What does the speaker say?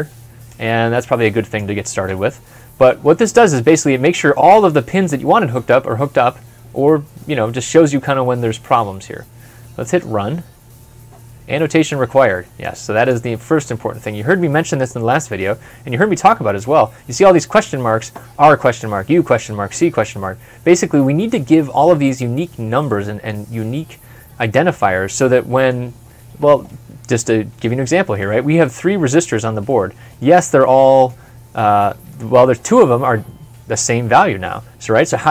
and that's probably a good thing to get started with. But what this does is basically it makes sure all of the pins that you wanted hooked up are hooked up, or just shows you kind of when there's problems here. Let's hit run. Annotation required. Yes, so that is the first important thing. You heard me mention this in the last video, and you heard me talk about it as well. You see all these question marks, R question mark, U question mark, C question mark. Basically, we need to give all of these unique numbers and unique identifiers so that when, well, just to give you an example here, right? We have 3 resistors on the board. Yes, they're all, well, there's 2 of them are the same value now. So, right? So how